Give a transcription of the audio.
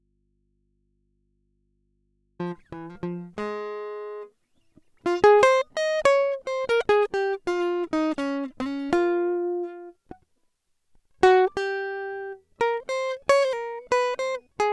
(no speech)